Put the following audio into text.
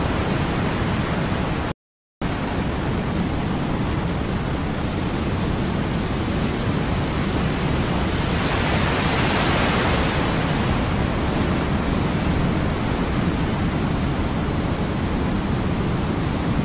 (no speech)